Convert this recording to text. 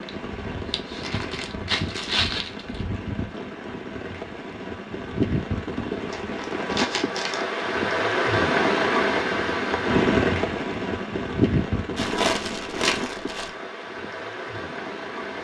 (no speech)